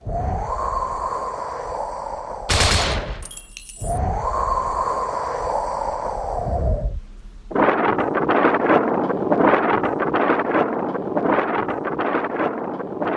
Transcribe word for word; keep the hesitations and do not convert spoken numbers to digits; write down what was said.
(no speech)